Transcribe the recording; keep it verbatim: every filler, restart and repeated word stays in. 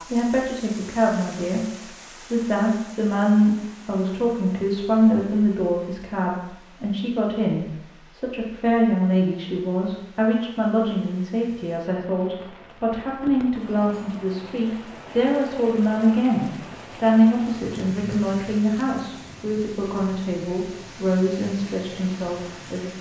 We had better take a cab, my dear." With that, the man I was talking to swung open the door of his cab, and she got in; such a fair young lady she was. I reached my lodgings in safety, as I thought, but happening to glance into the street, there I saw the man again, standing opposite and reconnoitring the house, threw the book on the table, rose and stretched himself as if